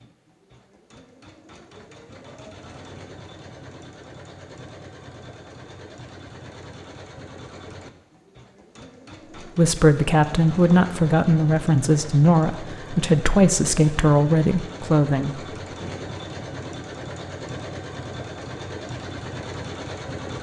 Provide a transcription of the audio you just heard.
whispered the captain, who had not forgotten the references to Nora, which had twice escaped her already. Clothing.